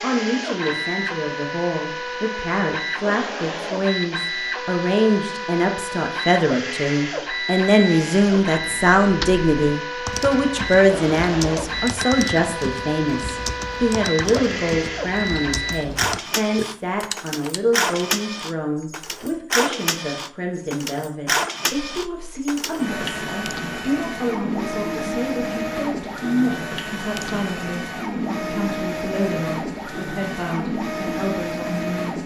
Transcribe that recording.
On reaching the center of the hall, the parrot flapped its wings, arranged an upstart feather or two, and then resumed that sound dignity for which birds and animals are so justly famous. He had a little gold crown on his head and sat on a little golden throne with cushions of crimson velvet. If you have seen a monster, you will allow myself to say that you first met, he thought silently, counting familiar with head bowed and elbows on